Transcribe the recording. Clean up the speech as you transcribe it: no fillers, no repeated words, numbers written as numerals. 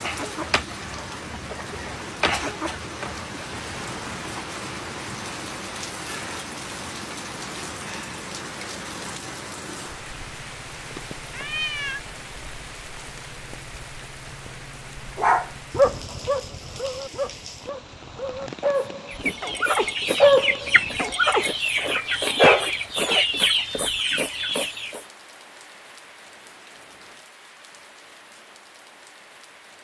(no speech)